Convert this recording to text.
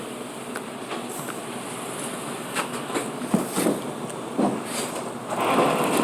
(no speech)